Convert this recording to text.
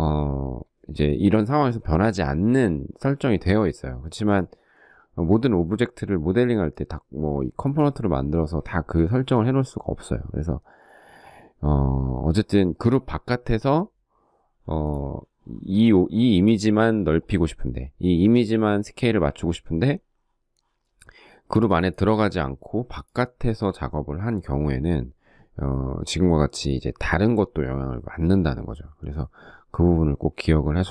이제 이런 상황에서 변하지 않는 설정이 되어 있어요. 그렇지만 모든 오브젝트를 모델링할 때 다 뭐 컴포넌트로 만들어서 다 그 설정을 해놓을 수가 없어요. 그래서 어쨌든 그룹 바깥에서 이 이미지만 넓히고 싶은데, 이 이미지만 스케일을 맞추고 싶은데 그룹 안에 들어가지 않고 바깥에서 작업을 한 경우에는 지금과 같이 이제 다른 것도 영향을 받는다는 거죠. 그래서 그 부분을 꼭 기억을